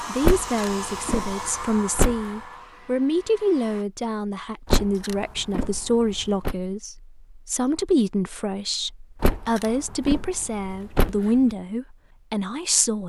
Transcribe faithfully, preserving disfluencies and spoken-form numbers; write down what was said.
These various exhibits from the sea were immediately lowered down the hatch in the direction of the storage lockers, some to be eaten fresh, others to be preserved at the window, and I saw